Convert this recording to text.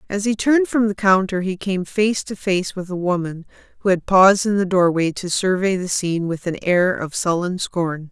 As he turned from the counter, he came face to face with a woman who had paused in the doorway to survey the scene with an air of sullen scorn.